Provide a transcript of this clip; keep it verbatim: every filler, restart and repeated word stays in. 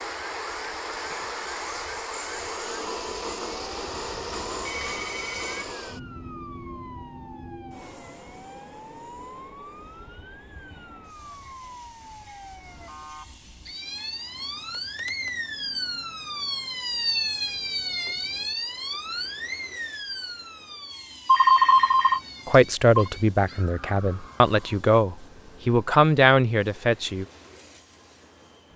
Quite startled to be back in their cabin. Not let you go. He will come down here to fetch you.